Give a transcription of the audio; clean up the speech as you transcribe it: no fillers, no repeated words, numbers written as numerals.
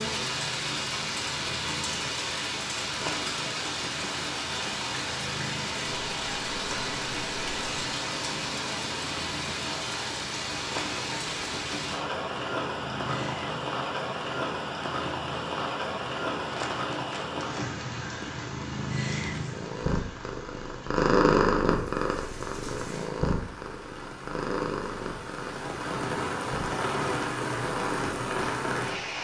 (no speech)